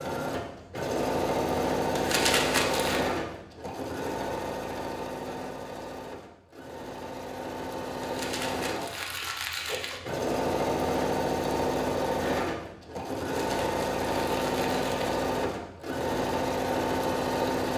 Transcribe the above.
(no speech)